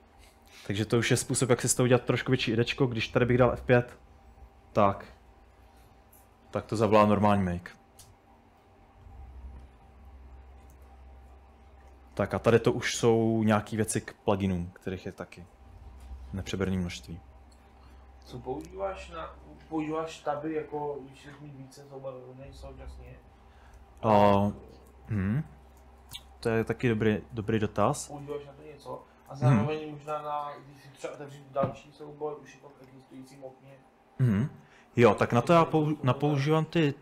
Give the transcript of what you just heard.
Takže to už je způsob, jak si z toho udělat trošku větší idečko. Když tady bych dal F5, tak to zavolá normální make. Tak a tady to už jsou nějaké věci k pluginům, kterých je taky nepřeberné množství. Co používáš taby jako, když chceš mít více souborů současně? To je taky dobrý dotaz. Používáš na to něco? A zároveň možná když si třeba otevřít další soubor, už je to v existujícím okně. Jo, tak na to já používám ty